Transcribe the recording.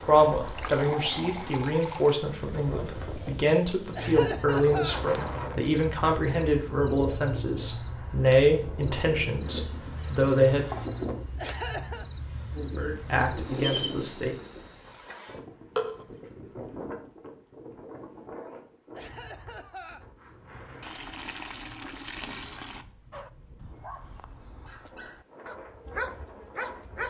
Cromwell, having received a reinforcement from England, again took the field early in the spring. They even comprehended verbal offences, nay, intentions, though they had overt act against the state.